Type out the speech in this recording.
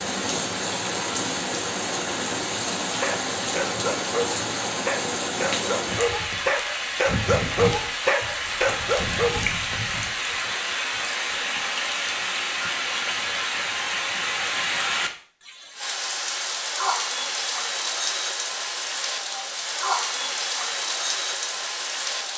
(no speech)